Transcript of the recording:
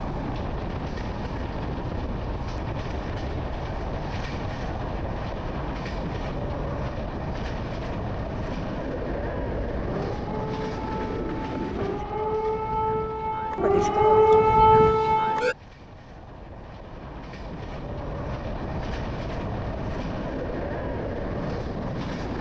(no speech)